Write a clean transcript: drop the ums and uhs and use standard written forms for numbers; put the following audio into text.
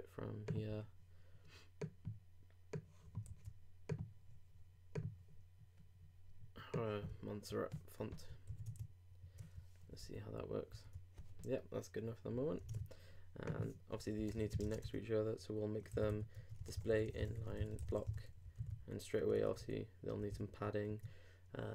from here. Montserrat font. Let's see how that works. Yep, that's good enough for the moment. And obviously these need to be next to each other, so we'll make them display inline block, and straight away obviously they'll need some padding.